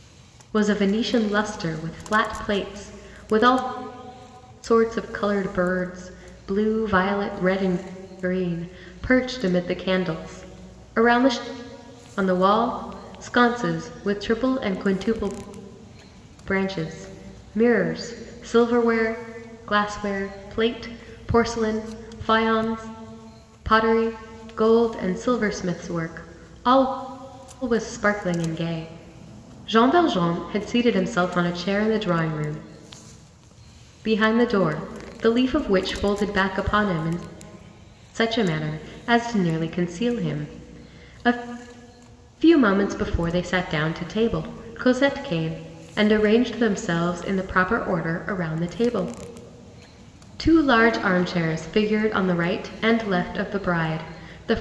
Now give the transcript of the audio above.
was a Venetian luster with flat plates, with all sorts of colored birds, blue, violet, red, and green, perched amid the candles. Around on the wall, sconces with triple and quintuple branches, mirrors, silverware, glassware, plate, porcelain, faience, pottery, gold, and silversmith's work, all was sparkling and gay. Jean Valjean had seated himself on a chair in the drawing room, behind the door, the leaf of which folded back upon him in such a manner as to nearly conceal him. A few moments before they sat down to table, Cosette came and arranged themselves in the proper order around the table. 2 large armchairs figured on the right and left of the bride, the